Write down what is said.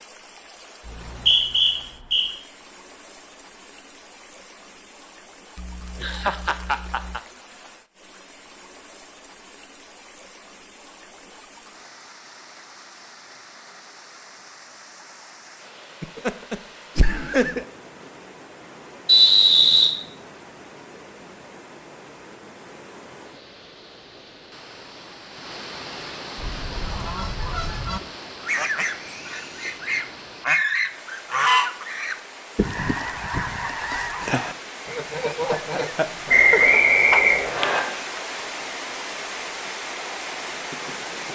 (no speech)